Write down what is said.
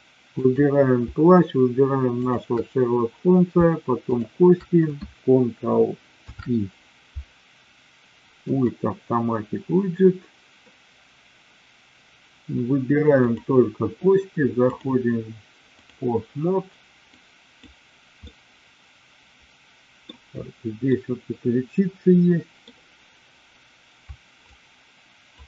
Выбираем плащ, выбираем нашего Шерлока Холмса, потом кости, Ctrl-I. With Automatic Widget. Выбираем только кости, заходим в Post-Mode. Здесь вот это речицы есть.